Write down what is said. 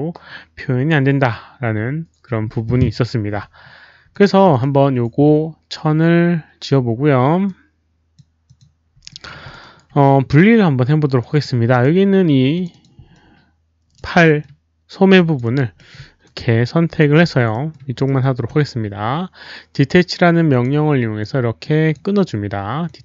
표현이 안 된다라는 그런 부분이 있었습니다. 그래서 한번 요거 1000을 지어보고요. 분리를 한번 해보도록 하겠습니다. 여기 있는 이 8 소매 부분을 이렇게 선택을 해서요. 이쪽만 하도록 하겠습니다. detach라는 명령을 이용해서 이렇게 끊어줍니다.